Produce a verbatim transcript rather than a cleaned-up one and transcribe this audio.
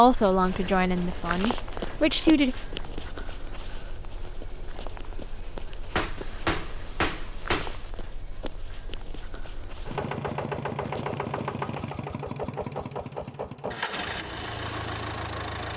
also longed to join in the fun, which suited